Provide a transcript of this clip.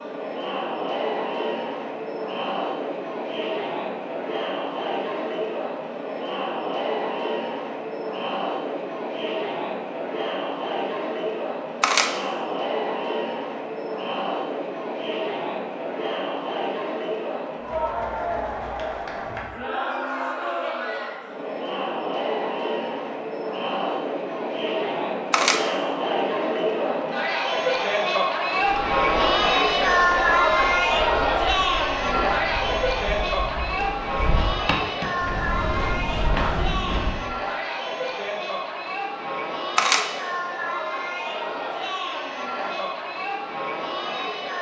(no speech)